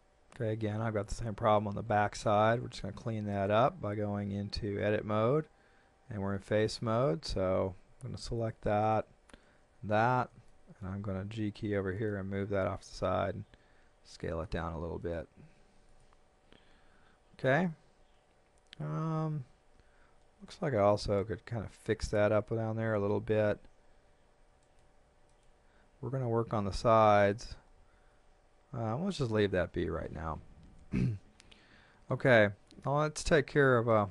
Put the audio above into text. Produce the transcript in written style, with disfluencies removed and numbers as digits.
Okay, again, I've got the same problem on the back side. We're just going to clean that up by going into edit mode, and we're in face mode, so I'm going to select that, and I'm going to G key over here and move that off the side and scale it down a little bit. Okay. Looks like I also could kind of fix that up down there a little bit. We're going to work on the sides. Let's just leave that be right now. Okay, well, let's take care of